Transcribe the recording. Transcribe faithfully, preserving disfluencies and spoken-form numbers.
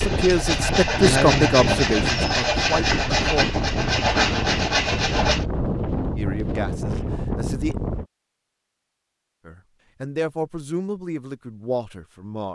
It appears that spectroscopic observations are quite important theory of gases as to the and therefore presumably of liquid water from Mars.